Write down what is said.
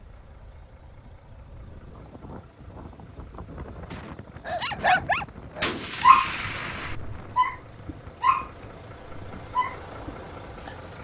(no speech)